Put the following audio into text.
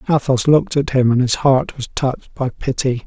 Athos looked at him, and his heart was touched by pity.